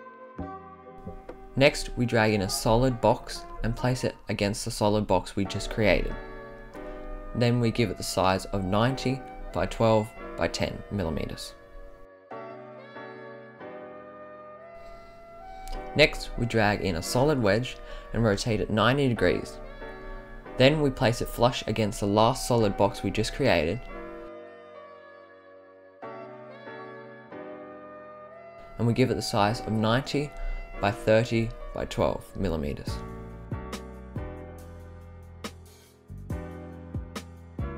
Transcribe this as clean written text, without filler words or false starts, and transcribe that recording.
Next, we drag in a solid box and place it against the solid box we just created. Then we give it the size of 90 by 12 by 10 millimeters. Next, we drag in a solid wedge and rotate it 90 degrees. Then we place it flush against the last solid box we just created. And we give it the size of 90 by 30 by 12 millimeters.